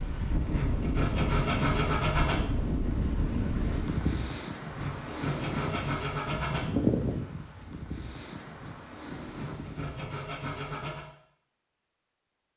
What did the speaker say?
(no speech)